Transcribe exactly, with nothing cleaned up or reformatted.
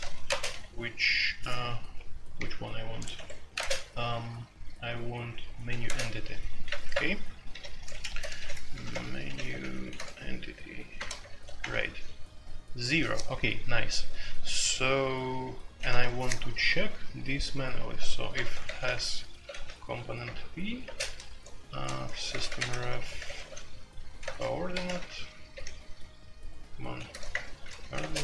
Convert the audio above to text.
which uh, which one I want. Um, I want menu entity. Okay, menu entity. Right, zero. Okay, nice. So, and I want to check this manually. So if has component p uh, system ref coordinate. Come on.